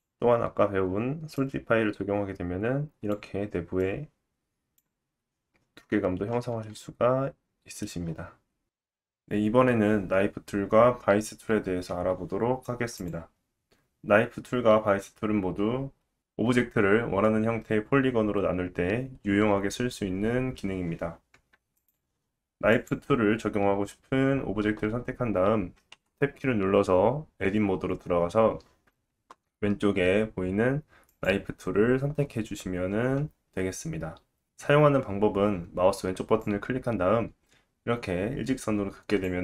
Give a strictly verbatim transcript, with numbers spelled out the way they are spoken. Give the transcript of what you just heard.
또한 아까 배운 솔리디파이를 적용하게 되면은 이렇게 내부에 두께감도 형성하실 수가 있으십니다. 네, 이번에는 나이프 툴과 바이스 툴에 대해서 알아보도록 하겠습니다. 나이프 툴과 바이스 툴은 모두 오브젝트를 원하는 형태의 폴리건으로 나눌 때 유용하게 쓸 수 있는 기능입니다. 나이프 툴을 적용하고 싶은 오브젝트를 선택한 다음 탭키를 눌러서 에딧 모드로 들어가서 왼쪽에 보이는 나이프 툴을 선택해 주시면 되겠습니다. 사용하는 방법은 마우스 왼쪽 버튼을 클릭한 다음 이렇게 일직선으로 긋게 되면